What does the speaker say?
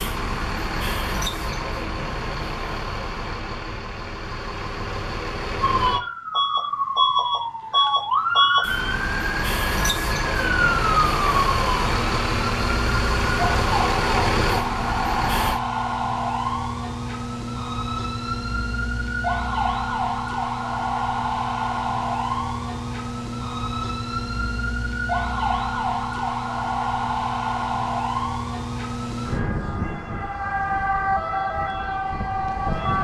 (no speech)